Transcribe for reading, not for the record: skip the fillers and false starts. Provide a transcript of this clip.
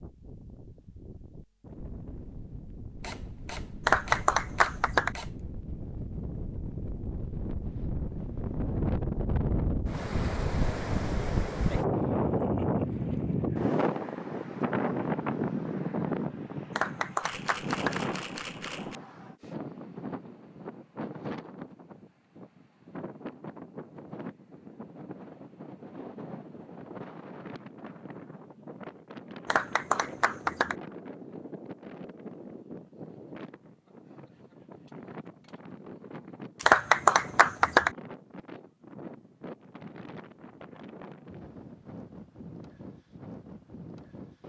(no speech)